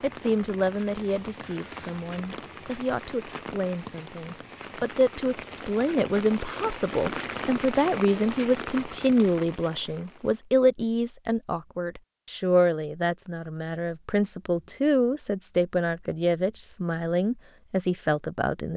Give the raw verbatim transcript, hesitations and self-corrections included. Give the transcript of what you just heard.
It seemed to Levin that he had deceived someone, that he ought to explain something, but that to explain it was impossible, and for that reason he was continually blushing, was ill at ease and awkward. "Surely that's not a matter of principle too?" said Stepan Arkadyevitch, smiling, as he felt about in the